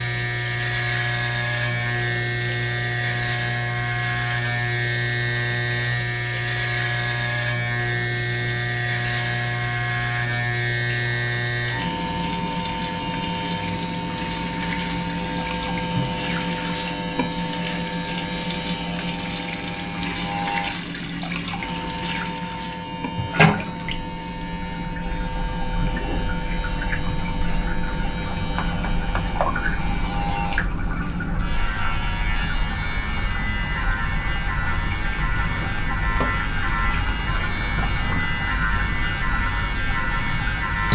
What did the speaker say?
(no speech)